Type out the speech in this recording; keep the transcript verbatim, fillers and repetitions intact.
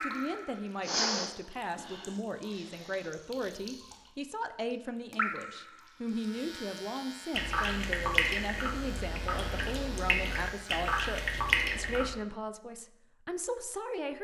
To the end that he might bring this to pass with the more ease and greater authority, he sought aid from the English, whom he knew to have long since framed their religion after the example of the Holy Roman Apostolic Church. Mister Nation in Paul's voice, I'm so sorry I heard